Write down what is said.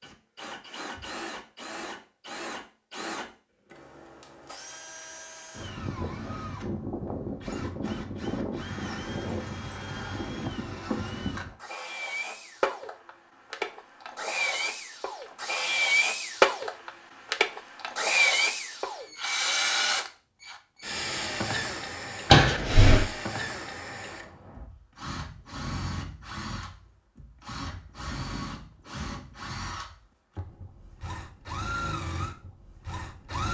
(no speech)